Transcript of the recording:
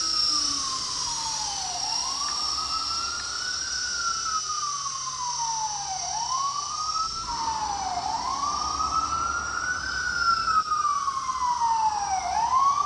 (no speech)